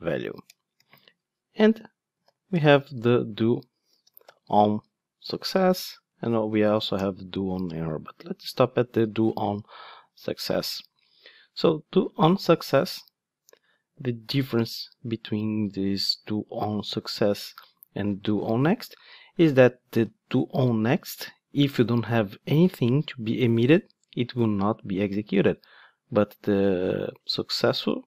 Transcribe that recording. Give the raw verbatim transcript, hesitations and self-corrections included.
value. And we have the do on success, and we also have the do on error, but let's stop at the do on success. So do on success, the difference between this do on success and do on next is that the do on next, if you don't have anything to be emitted, it will not be executed, but the successful